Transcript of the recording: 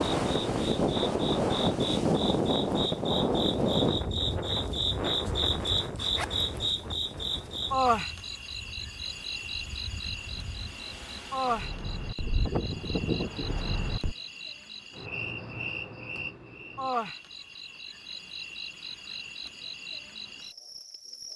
(no speech)